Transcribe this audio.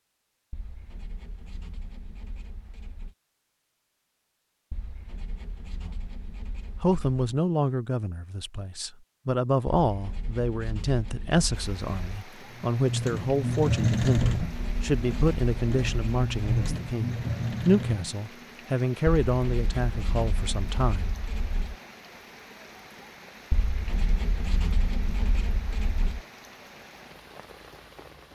Hotham was no longer governor of this place, but above all, they were intent that Essex's army, on which their whole fortune depended, should be put in a condition of marching against the king. Newcastle, having carried on the attack of Hull for some time,